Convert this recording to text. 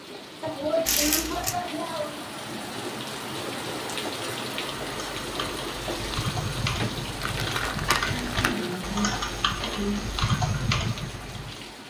(no speech)